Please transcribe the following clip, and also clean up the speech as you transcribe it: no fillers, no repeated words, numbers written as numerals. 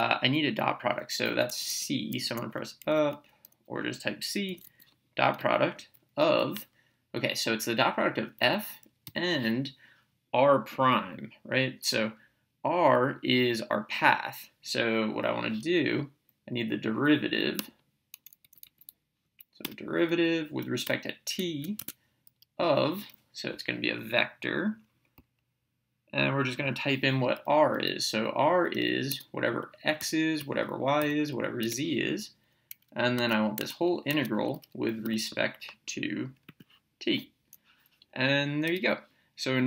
I need a dot product, so that's C. So I'm going to press up, or just type C, dot product of, okay, so it's the dot product of F and R prime, right? So R is our path. So what I want to do, I need the derivative. So derivative with respect to t of, so it's going to be a vector. And we're just going to type in what R is. So R is whatever X is, whatever Y is, whatever Z is. And then I want this whole integral with respect to t. And there you go. So